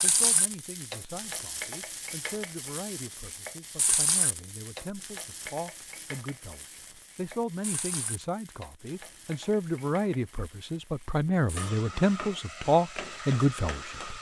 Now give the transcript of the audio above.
They sold many things besides coffee, and served a variety of purposes, but primarily they were temples of talk and good fellowship. They sold many things besides coffee, and served a variety of purposes, but primarily they were temples of talk and good fellowship.